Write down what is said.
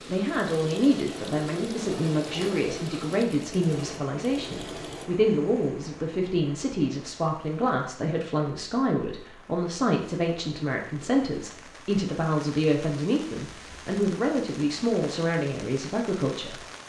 They had all they needed but their magnificently luxurious and degraded scheme of civilization. Within the walls of the 15 cities of sparkling glass they had flung skyward, on the sites of ancient American centres, into the bowels of the earth underneath them, and with relatively small surrounding areas of agriculture.